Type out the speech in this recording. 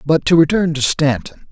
But to return to Stanton,